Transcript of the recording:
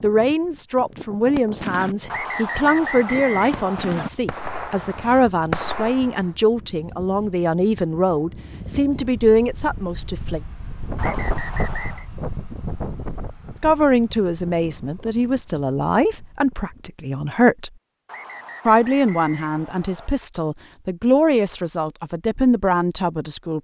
The reins dropped from William's hands. He clung for dear life onto his seat, as the caravan, swaying and jolting along the uneven road, seemed to be doing its utmost to fling. Discovering to his amazement that he was still alive and practically unhurt. Proudly in one hand and his pistol, the glorious result of a dip in the bran tub at a school